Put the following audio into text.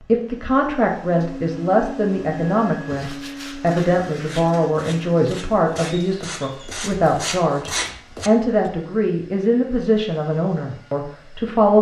If the contract rent is less than the economic rent, evidently the borrower enjoys a part of the usufruct without charge, and to that degree is in the position of an owner to follow